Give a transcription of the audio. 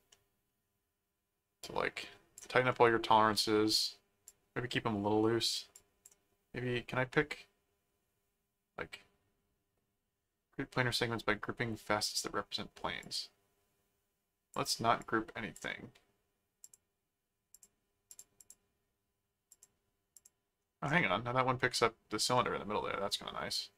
So like, tighten up all your tolerances. Maybe keep them a little loose. Maybe, can I pick, like, group planar segments by grouping facets that represent planes. Let's not group anything. Oh, hang on. Now that one picks up the cylinder in the middle there. That's kind of nice.